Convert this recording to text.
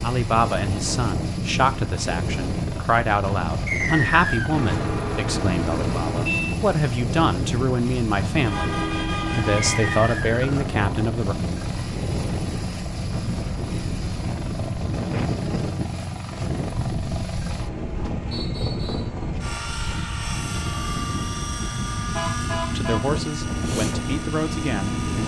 Ali Baba and his son, shocked at this action, cried out aloud. "Unhappy woman!" exclaimed Ali Baba. "What have you done to ruin me and my family?" To this, they thought of burying the captain of the to their horses, went to beat the roads again,